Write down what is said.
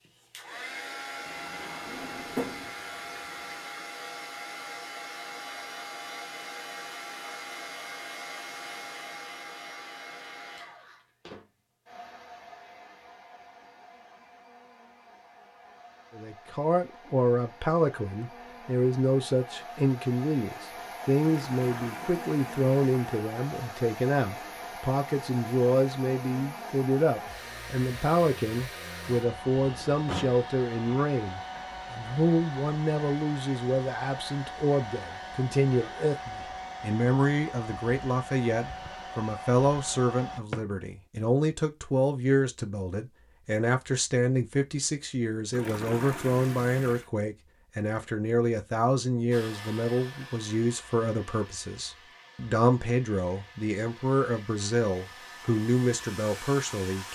With a cart or a palanquin, there is no such inconvenience. Things may be quickly thrown into them or taken out. Pockets and drawers may be fitted up, and the palanquin would afford some shelter in rain, and whom one never loses whether absent or dead, continued Ethne. In memory of the great Lafayette, from a fellow servant of liberty. It only took 12 years to build it, and after standing 56 years it was overthrown by an earthquake, and after nearly 1,000 years the metal was used for other purposes. Dom Pedro, the Emperor of Brazil, who knew Mr. Bell personally,